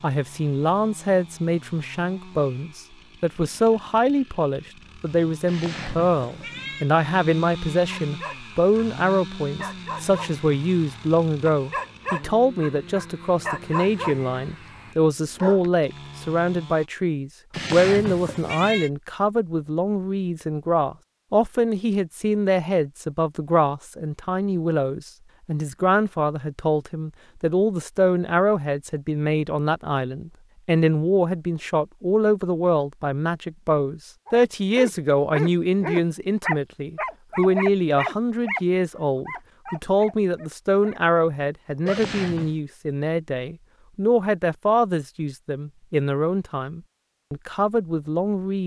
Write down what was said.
I have seen lance heads made from shank bones that were so highly polished that they resembled pearl, and I have in my possession bone arrow points such as were used long ago. He told me that just across the Canadian line there was a small lake surrounded by trees, wherein there was an island covered with long reeds and grass. Often he had seen their heads above the grass and tiny willows, and his grandfather had told him that all the stone arrowheads had been made on that island, and in war had been shot all over the world by magic bows. 30 years ago I knew Indians intimately, who were nearly 100 years old, who told me that the stone arrowhead had never been in use in their day, nor had their fathers used them in their own time, and covered with long reeds